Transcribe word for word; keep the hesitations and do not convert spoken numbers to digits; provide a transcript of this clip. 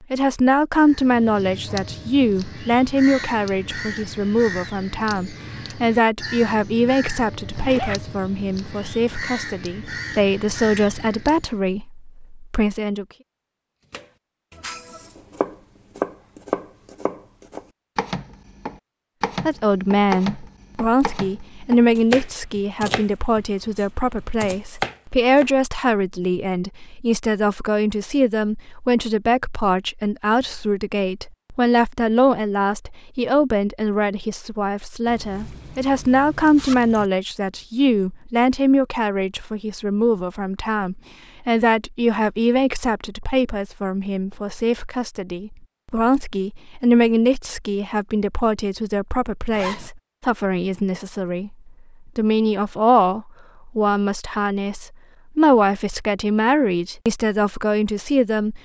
It has now come to my knowledge that you lent him your carriage for his removal from town, and that you have even accepted papers from him for safe custody. Say the soldiers at the battery. Prince Andrew. That old man, Vronsky, and Magnitsky have been deported to their proper place. Pierre dressed hurriedly and, instead of going to see them, went to the back porch and out through the gate. When left alone at last, he opened and read his wife's letter. It has now come to my knowledge that you lent him your carriage for his removal from town, and that you have even accepted papers from him for safe custody. Vronsky and Magnitsky have been deported to their proper place. Suffering is necessary. The meaning of all one must harness. My wife is getting married. Instead of going to see them,